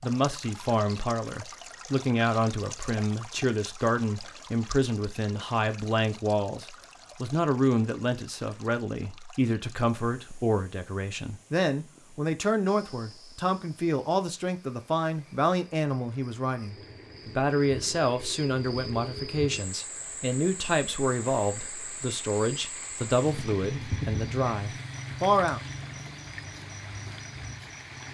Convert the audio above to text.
The musty farm parlor, looking out onto a prim, cheerless garden imprisoned within high blank walls, was not a room that lent itself readily either to comfort or decoration. Then, when they turned northward, Tom could feel all the strength of the fine, valiant animal he was riding. The battery itself soon underwent modifications, and new types were evolved: the storage, the double fluid, and the dry. Far out,